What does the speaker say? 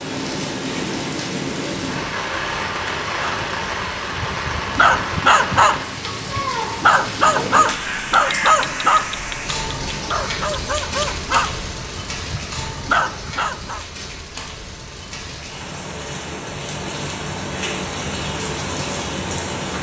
(no speech)